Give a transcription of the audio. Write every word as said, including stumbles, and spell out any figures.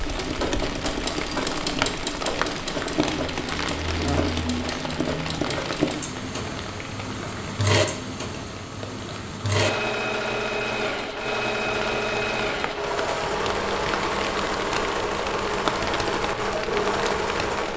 (no speech)